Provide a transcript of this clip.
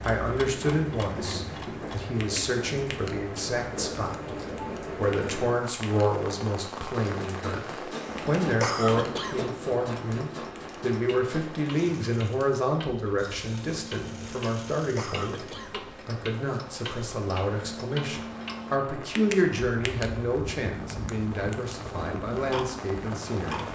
I understood at once that he was searching for the exact spot where the torrent's roar was most plainly heard. When, therefore, he informed me that we were 50 leagues in a horizontal direction distant from our starting point, I could not suppress a loud exclamation. Our peculiar journey had no chance of being diversified by landscape and scenery.